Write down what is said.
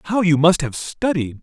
How you must have studied!